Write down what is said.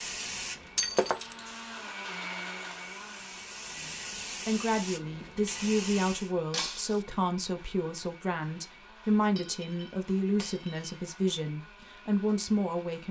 And gradually this view of the outer world, so calm, so pure, so grand, reminded him of the elusiveness of his vision, and once more awakened